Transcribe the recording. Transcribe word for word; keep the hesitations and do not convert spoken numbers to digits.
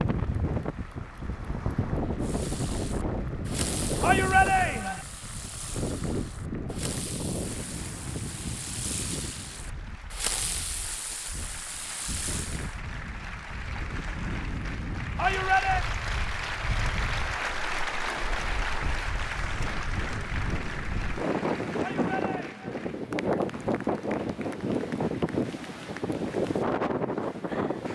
Are you ready? Are you ready? Are you ready?